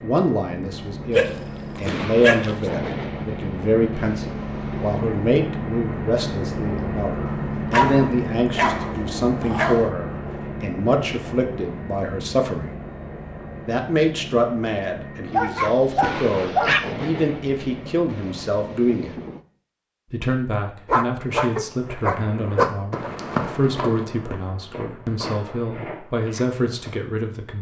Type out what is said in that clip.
One lioness was ill, and lay on her bed, looking very pensive, while her mate moved restlessly about her, evidently anxious to do something for her, and much afflicted by her suffering. That made Strut mad, and he resolved to go, even if he killed himself doing it. They turned back, and after she had slipped her hand on his arm, the first words he pronounced were, "himself ill," by his efforts to get rid of the